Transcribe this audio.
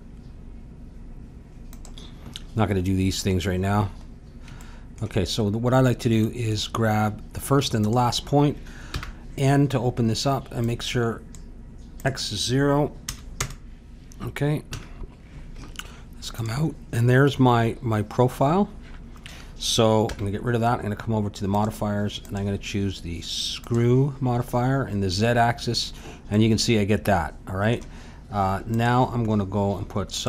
Not going to do these things right now. Okay, so what I like to do is grab the first and the last point, and to open this up and make sure X is 0. Okay, let's come out, and there's my profile. So I'm going to get rid of that. I'm going to come over to the modifiers, and I'm going to choose the screw modifier and the Z axis, and you can see I get that. All right, now I'm going to go and put